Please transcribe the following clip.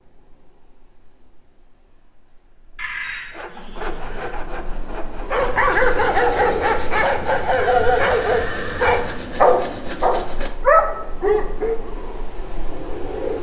(no speech)